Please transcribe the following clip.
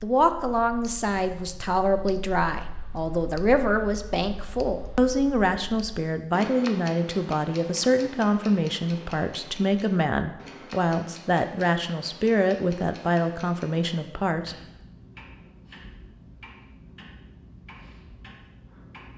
The walk along the side was tolerably dry, although the river was bank full. Supposing a rational spirit vitally united to a body of a certain conformation of parts to make a man, whilst that rational spirit, with that vital conformation of parts,